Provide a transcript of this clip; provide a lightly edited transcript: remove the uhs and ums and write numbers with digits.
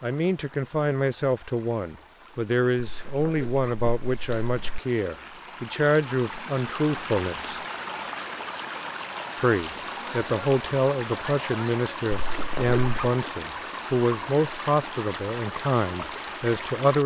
I mean to confine myself to one, for there is only one about which I much care, the charge of untruthfulness. 3. At the hotel of the Prussian minister M. Bunsen, who was most hospitable and kind as to other